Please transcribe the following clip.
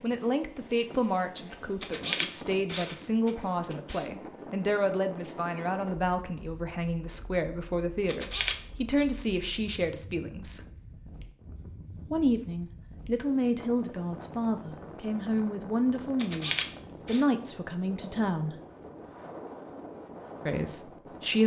When at length the fateful march of the Cothbums was stayed by the single pause in the play, and Darrow led Miss Viner out on the balcony overhanging the square before the theatre, he turned to see if she shared his feelings. One evening, little maid Hildegard's father came home with wonderful news. The knights were coming to town. Praise. She